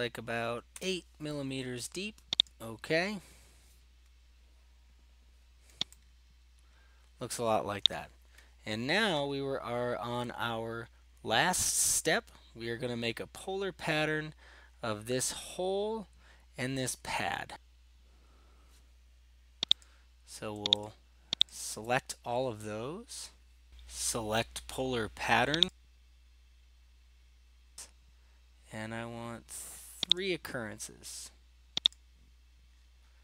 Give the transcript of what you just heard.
like about 8 millimeters deep. Okay. Looks a lot like that. And now we are on our last step. We are going to make a polar pattern of this hole and this pad. So we'll select all of those. Select polar pattern. And I want 3 occurrences.